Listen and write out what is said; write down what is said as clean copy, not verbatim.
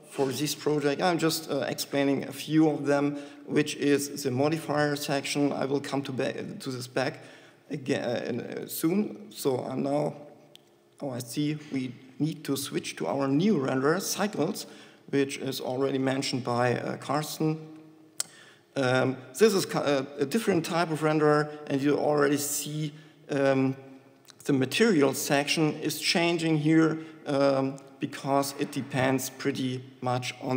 For this project, I'm just explaining a few of them, which is the modifier section. I will come to this back again soon. So I'm now, I see we need to switch to our new renderer, Cycles, which is already mentioned by Carsten. This is a different type of renderer, and you already see the material section is changing here because it depends pretty much on